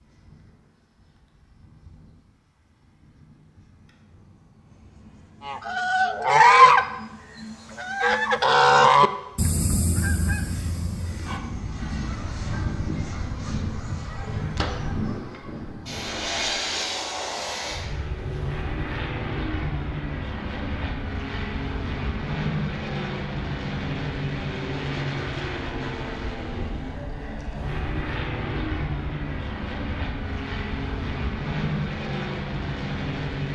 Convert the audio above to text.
(no speech)